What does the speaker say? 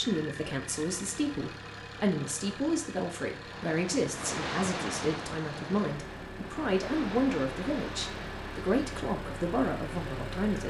of the council is the steeple, and in the steeple is the belfry, where exists, and has existed time out of mind, the pride and wonder of the village, the great clock of the borough of Vonderholt Island.